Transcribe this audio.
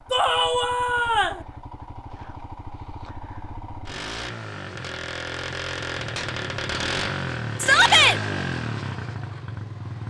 Boa! Stop it!